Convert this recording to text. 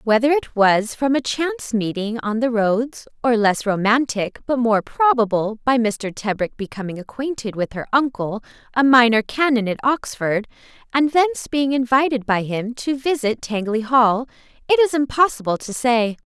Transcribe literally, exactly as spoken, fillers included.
Whether it was from a chance meeting on the roads, or less romantic but more probable by Mister Tebrick becoming acquainted with her uncle, a minor canon at Oxford, and thence being invited by him to visit Tangley Hall, it is impossible to say.